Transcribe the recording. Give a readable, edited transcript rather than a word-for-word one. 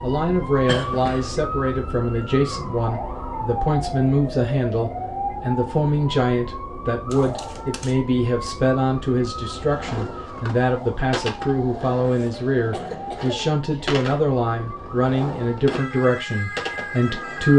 A line of rail lies separated from an adjacent one. The pointsman moves a handle, and the foaming giant that would, it may be, have sped on to his destruction, and that of the passive crew who follow in his rear, is shunted to another line running in a different direction, and to